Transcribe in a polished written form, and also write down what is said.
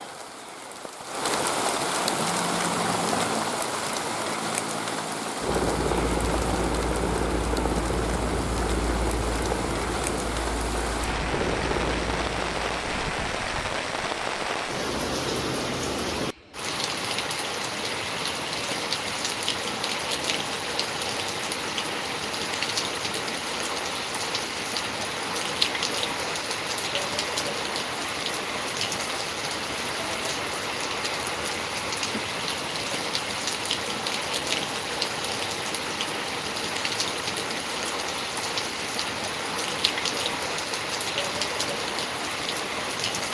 (no speech)